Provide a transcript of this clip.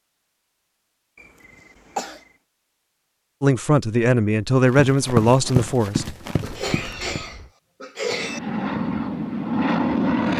front of the enemy until their regiments were lost in the forest.